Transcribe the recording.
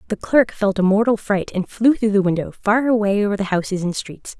The clerk felt a mortal fright and flew through the window, far away over the houses and streets.